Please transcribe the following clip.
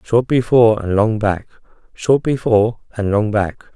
short before and long back, short before and long back.